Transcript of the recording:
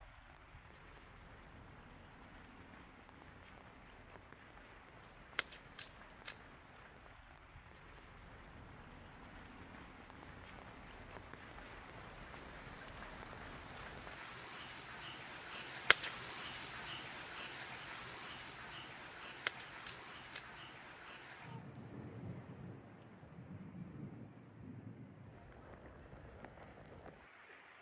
(no speech)